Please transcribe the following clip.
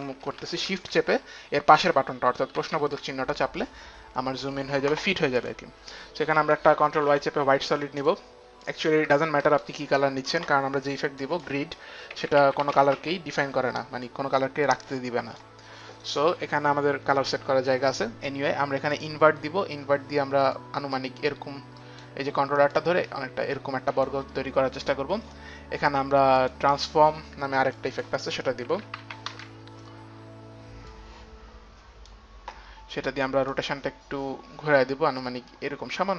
করতেছি শিফট চেপে এর পাশের বাটনটা অর্থাৎ প্রশ্নবোধক চিহ্নটা চাপলে আমার জুম ইন হয়ে যাবে, ফিট হয়ে যাবে আর কি। সেখানে আমরা একটা কন্ট্রোল ওয়াই চেপে হোয়াইট সলিড নিব। অ্যাকচুয়ালি ইট ডাজন্ট ম্যাটার আপনি কি কালার নিচ্ছেন, কারণ আমরা যে ইফেক্ট দিব গ্রিড সেটা কোনো কালারকেই ডিফাইন করে না, মানে কোনো কালারকে রাখতে দিবে না। সো এখানে আমাদের কালার সেট করার জায়গা আছে। এনিওয়ে আমরা এখানে ইনভার্ট দিব, ইনভার্ট দিয়ে আমরা আনুমানিক এরকম এই যে কন্ট্রোলারটা ধরে অনেকটা এরকম একটা বর্গ তৈরি করার চেষ্টা করব। এখানে আমরা ট্রান্সফর্ম নামে আরেকটা ইফেক্ট আছে সেটা দিব, সেটা দিয়ে আমরা রোটেশনটা একটু ঘোরায় দিব আনুমানিক এরকম সামান্য